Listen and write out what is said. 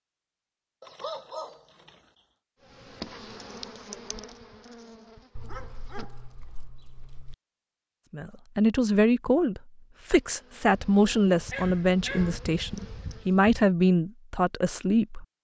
Smell. And it was very cold. Fix sat motionless on a bench in the station. He might have been thought asleep.